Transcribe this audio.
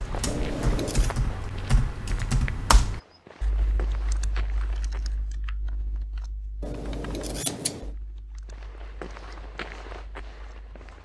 (no speech)